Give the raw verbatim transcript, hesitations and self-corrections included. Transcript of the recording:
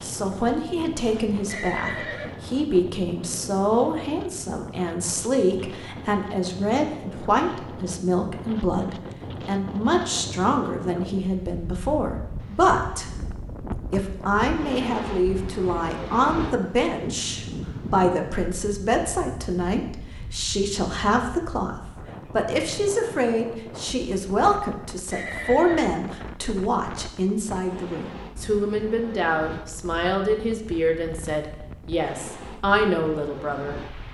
So when he had taken his bath, he became so handsome and sleek and as red and white as milk and blood, and much stronger than he had been before. But if I may have leave to lie on the bench by the prince's bedside tonight, she shall have the cloth. But if she's afraid, she is welcome to set four men to watch inside the room. Suleiman bin Daud smiled in his beard and said, "Yes, I know, little brother.